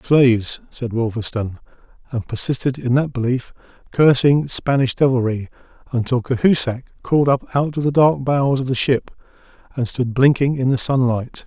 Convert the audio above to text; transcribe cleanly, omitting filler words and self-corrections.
"Slaves," said Wolverston, and persisted in that belief, cursing Spanish devilry, until Cahusac crawled up out of the dark bowels of the ship and stood blinking in the sunlight.